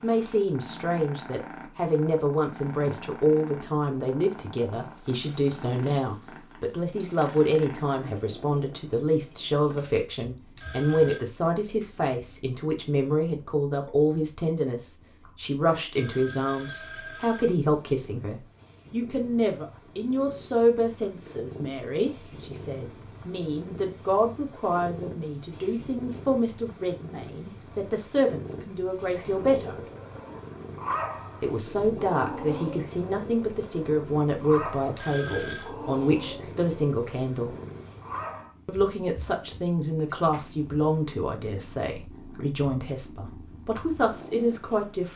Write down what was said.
It may seem strange that, having never once embraced her all the time they lived together, he should do so now, but Letty's love would any time have responded to the least show of affection, and when, at the sight of his face, into which memory had called up all his tenderness, she rushed into his arms, how could he help kissing her? "You can never, in your sober senses, Mary," she said, "mean that God requires of me to do things for Mr. Redmayne that the servants can do a great deal better." It was so dark that he could see nothing but the figure of one at work by a table, on which stood a single candle. "Of looking at such things in the class you belong to, I dare say," rejoined Hesper. "But with us it is quite different.